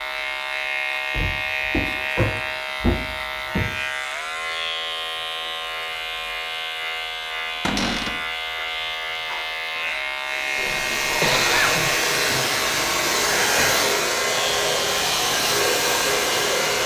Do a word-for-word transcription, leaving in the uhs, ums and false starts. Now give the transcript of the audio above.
(no speech)